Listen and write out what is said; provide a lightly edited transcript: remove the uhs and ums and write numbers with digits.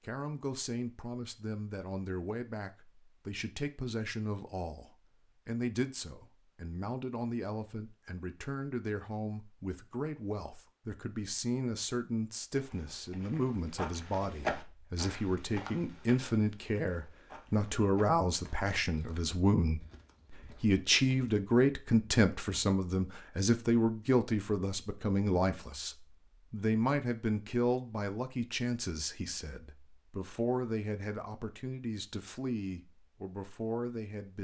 Karam Gosain promised them that on their way back they should take possession of all, and they did so, and mounted on the elephant and returned to their home with great wealth. There could be seen a certain stiffness in the movements of his body, as if he were taking infinite care not to arouse the passion of his wound. He achieved a great contempt for some of them, as if they were guilty for thus becoming lifeless. They might have been killed by lucky chances, he said, before they had had opportunities to flee, or before they had been